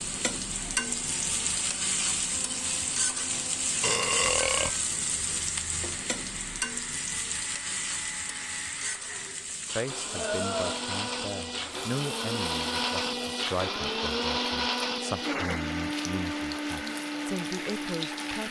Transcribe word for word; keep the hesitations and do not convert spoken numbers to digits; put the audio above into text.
Trace had been but half there. No enemy was left to strike at their virtue. Such an meaningful fact. So the echoes